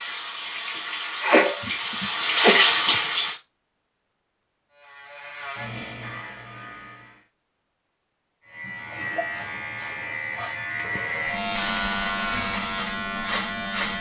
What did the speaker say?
(no speech)